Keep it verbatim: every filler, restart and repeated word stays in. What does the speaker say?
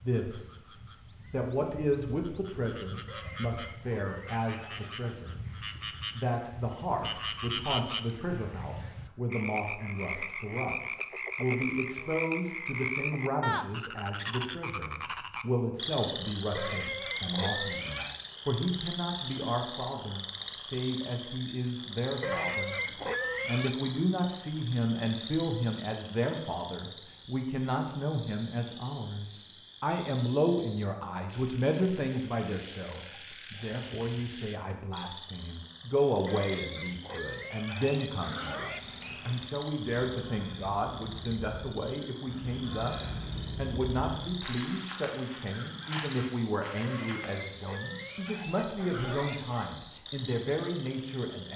This, that what is with the treasure must fare as the treasure; that the heart, which haunts the treasure house, where the moth and rust corrupt, will be exposed to the same ravages as the treasure, will itself be rusted and moth-eaten. For he cannot be our Father, save as he is their Father. And if we do not see him and feel him as their Father, we cannot know him as ours. I am low in your eyes, which measure things by their show. Therefore you say I blaspheme. Go away and be good, and then come hither. And shall we dare to think God would send us away if we came thus, and would not be pleased that we came, even if we were angry as Jonah? It must be of his own kind, in their very nature and